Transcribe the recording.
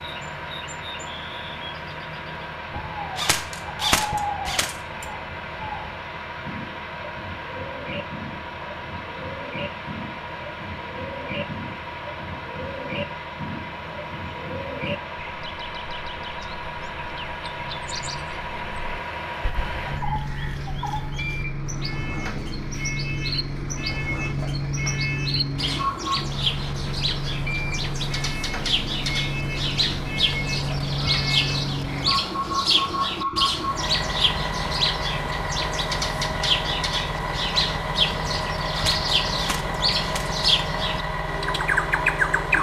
(no speech)